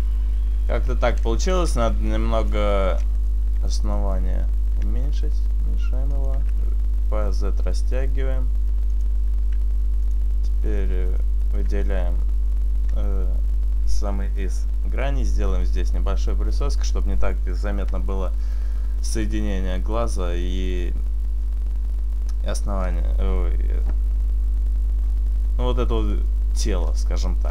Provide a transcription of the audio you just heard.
Как-то так получилось, надо немного основания уменьшить. Уменьшаем его. PZ растягиваем. Теперь выделяем самый низ грани. Сделаем здесь небольшой присоска, чтобы не так заметно было соединение глаза и основание. Ой, ну вот это вот тело, скажем так.